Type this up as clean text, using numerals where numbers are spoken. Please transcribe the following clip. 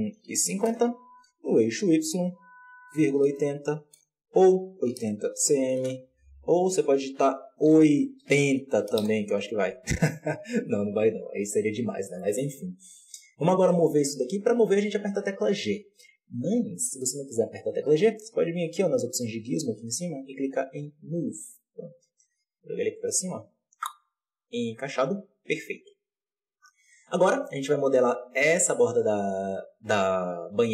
1,50 no eixo Y, 80 ou 80 cm, ou você pode digitar 80 também, que eu acho que vai. Não vai não, aí seria demais, né? Mas enfim. Vamos agora mover isso daqui. Para mover a gente aperta a tecla G. Mas, se você não quiser apertar a tecla G, você pode vir aqui ó, nas opções de gizmo aqui em cima e clicar em Move. Pronto. Jogar ele aqui para cima, ó. Encaixado, perfeito. Agora, a gente vai modelar essa borda da banheira